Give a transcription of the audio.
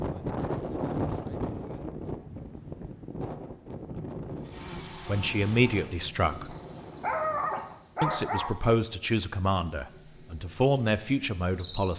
when she immediately struck. Once it was proposed to choose a commander and to form their future mode of policy.